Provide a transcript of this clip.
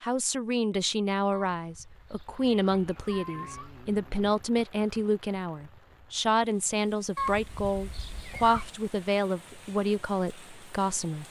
How serene does she now arise, a queen among the Pleiades, in the penultimate antelucan hour, shod in sandals of bright gold, coiffed with a veil of, gossamer,